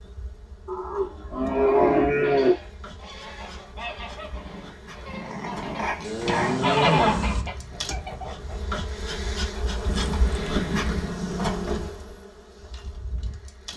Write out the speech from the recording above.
(no speech)